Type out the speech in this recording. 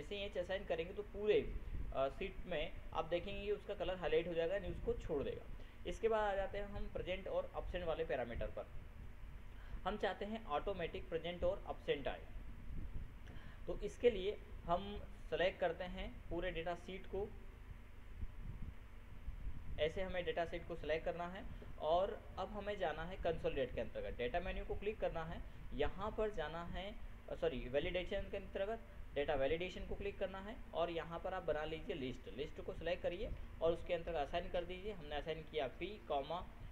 जैसे ये असाइन करेंगे तो पूरे सीट में आप देखेंगे कि उसका कलर हाईलाइट हो जाएगा, न्यूज़ को छोड़ देगा। इसके बाद आ जाते हैं हम प्रेजेंट और अब्सेंट वाले पैरामीटर पर। हम चाहते हैं ऑटोमेटिक प्रेजेंट और अब्सेंट आए, तो इसके लिए हम सेलेक्ट करते हैं पूरे डेटा सीट को। ऐसे हमें डेटा सेट को सिलेक्ट करना है और अब हमें जाना है कंसोलिडेट के अंतर्गत। डेटा मेन्यू को क्लिक करना है, यहाँ पर जाना है वैलिडेशन के अंतर्गत डेटा वैलिडेशन को क्लिक करना है और यहाँ पर आप बना लीजिए लिस्ट को सिलेक्ट करिए और उसके अंतर्गत असाइन कर दीजिए। हमने असाइन किया P,